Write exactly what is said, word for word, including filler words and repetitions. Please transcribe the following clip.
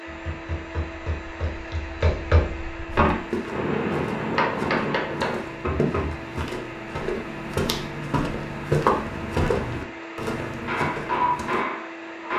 (no speech)